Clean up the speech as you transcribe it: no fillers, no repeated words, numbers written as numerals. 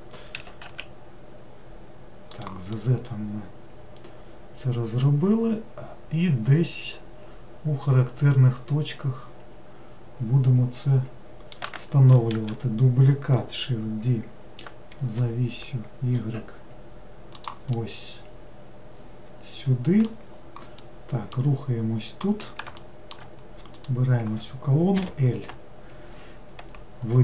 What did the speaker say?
Так, з Z ми це розробили. І десь у характерних точках будемо це встановлювати. Дублікат Shift-D за вісю Y ось сюди. Так, рухаємось тут. Обираємо цю колону L.